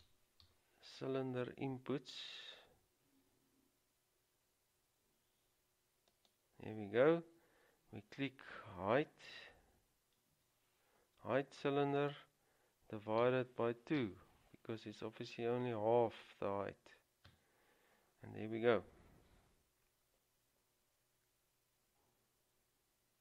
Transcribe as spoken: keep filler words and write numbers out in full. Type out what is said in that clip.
cylinder inputs. There we go. We click height, height cylinder divided by two, because it's obviously only half the height. And there we go.